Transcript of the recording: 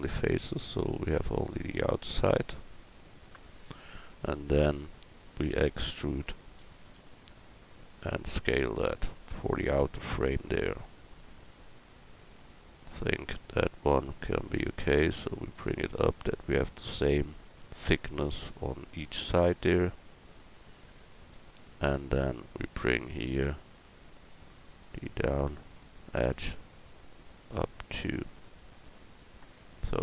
the faces, so we have only the outside, and then we extrude and scale that for the outer frame there. I think that one can be okay, so we bring it up that we have the same thickness on each side there, and then we bring here the down edge up to, so